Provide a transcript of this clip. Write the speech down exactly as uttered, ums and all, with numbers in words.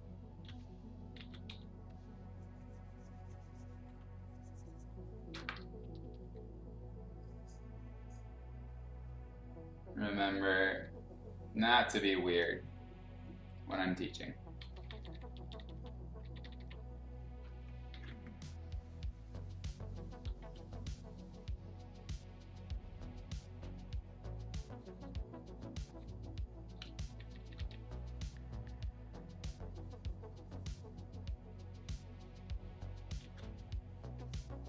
Remember not to be weird when I'm teaching.